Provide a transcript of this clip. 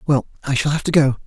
Well, I shall have to go.